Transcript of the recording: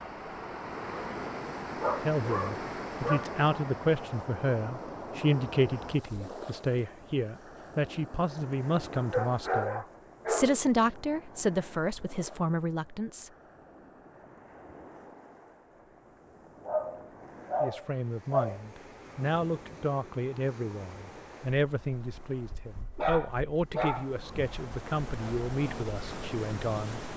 Tell him that it's out of the question for her," she indicated Kitty, "to stay here, that she positively must come to Moscow." "Citizen Doctor," said the first with his former reluctance. His frame of mind now looked darkly at everyone, and everything displeased him. "Oh, I ought to give you a sketch of the company you will meet with us," she went on.